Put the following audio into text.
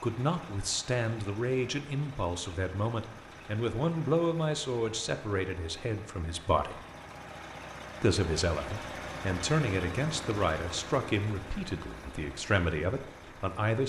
could not withstand the rage and impulse of that moment, and with one blow of my sword separated his head from his body. This of his elephant, and turning it against the rider, struck him repeatedly with the extremity of it on either